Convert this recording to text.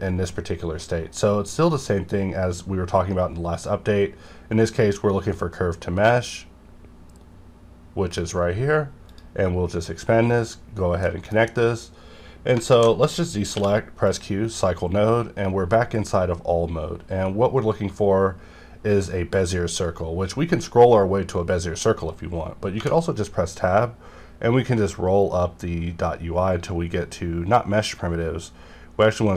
in this particular state. So it's still the same thing as we were talking about in the last update. In this case, we're looking for curve to mesh, which is right here. And we'll just expand this, go ahead and connect this. And so let's just deselect, press Q, cycle node, and we're back inside of all mode. And what we're looking for is a Bezier circle, which we can scroll our way to a Bezier circle if you want, but you could also just press tab and we can just roll up the .ui until we get to not mesh primitives. We actually want